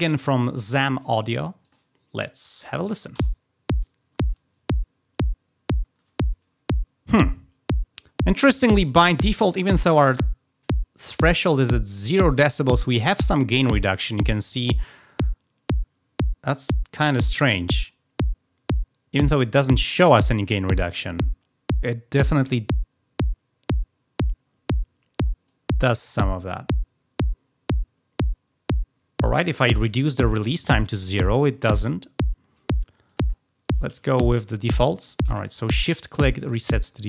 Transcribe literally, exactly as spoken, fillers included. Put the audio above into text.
in from Zam Audio. Let's have a listen. Hmm. Interestingly, by default, even though our threshold is at zero decibels, we have some gain reduction. You can see that's kind of strange. Even though it doesn't show us any gain reduction, it definitely does some of that. All right, if I reduce the release time to zero, it doesn't. Let's go with the defaults. All right, so shift click resets to